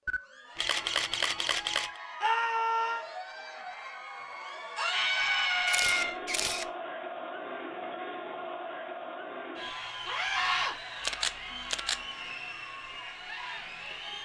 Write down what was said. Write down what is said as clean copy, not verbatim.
(no speech)